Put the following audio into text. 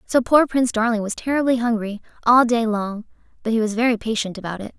So poor Prince Darling was terribly hungry all day long, but he was very patient about it.